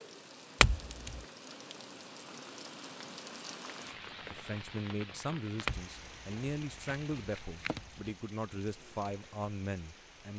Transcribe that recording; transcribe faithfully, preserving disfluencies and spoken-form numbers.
The Frenchman made some resistance and nearly strangled Beppo, but he could not resist five armed men, and